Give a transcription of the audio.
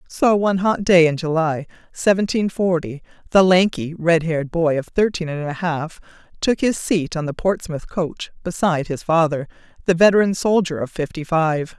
So one hot day in July, 1740, the lanky, red-haired boy of 13 1/2 took his seat on the Portsmouth coach beside his father, the veteran soldier of 55.